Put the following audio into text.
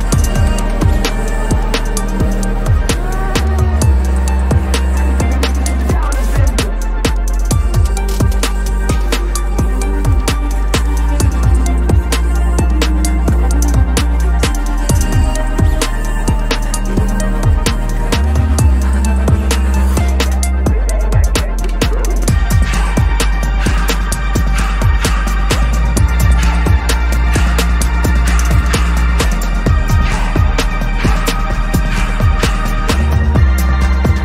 (no speech)